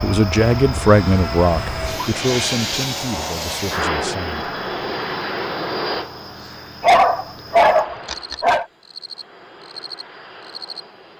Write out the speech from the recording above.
It was a jagged fragment of rock which rose some 10 feet above the surface of the sand.